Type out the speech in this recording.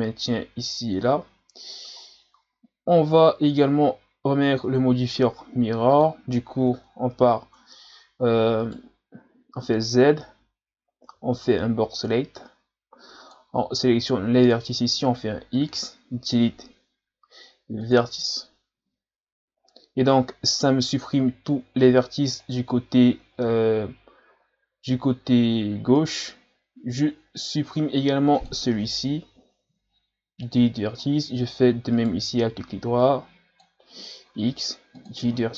maintien ici et là. On va également remettre le modifier mirror. Du coup, on part, on fait Z, on fait un border select, on sélectionne les vertices ici, on fait un X, utilité vertice. Et donc ça me supprime tous les vertices du côté gauche. Je supprime également celui-ci, delete vertice. Je fais de même ici avec le clic droit, X, delete vertice.